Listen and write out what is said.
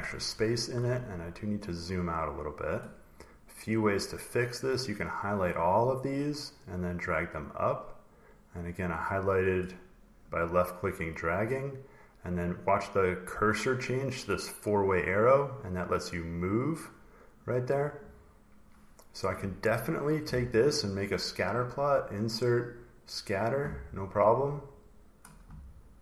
extra space in it, and I do need to zoom out a little bit. A few ways to fix this. You can highlight all of these and then drag them up. And again, I highlighted by left-clicking, dragging, and then watch the cursor change to this 4-way arrow, and that lets you move right there. So I can definitely take this and make a scatter plot, insert, scatter, no problem.